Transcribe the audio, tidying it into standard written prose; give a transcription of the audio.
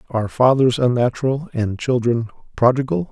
Are fathers unnatural and children prodigal?